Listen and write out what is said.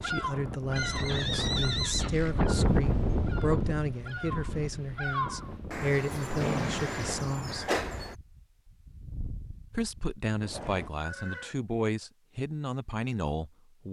She uttered the last words, and in hysterical scream, broke down again, hid her face in her hands, buried it in the pillow, and shook with sobs. Chris put down his spyglass, and the two boys, hidden on the piney knoll,